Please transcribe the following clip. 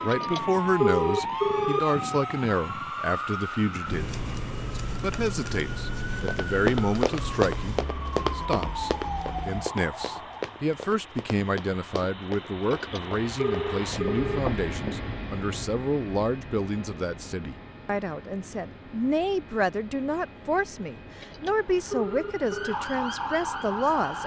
Right before her nose, he darts like an arrow after the fugitive, but hesitates at the very moment of striking, stops, and sniffs. He at first became identified with the work of raising and placing new foundations under several large buildings of that city. Cried out and said, "Nay, brother, do not force me, nor be so wicked as to transgress the laws